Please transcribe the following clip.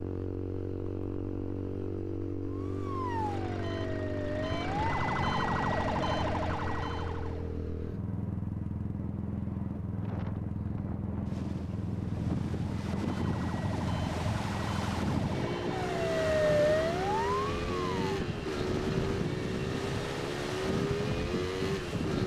(no speech)